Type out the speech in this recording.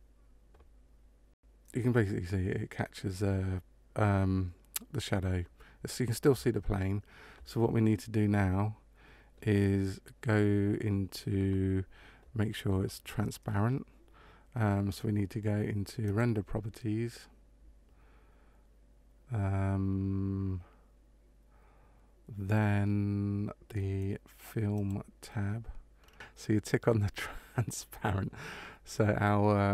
You can basically see it catches the shadow. So you can still see the plane. So what we need to do now is go into make sure it's transparent. So we need to go into render properties. Then the film tab. So you tick on the transparent. So our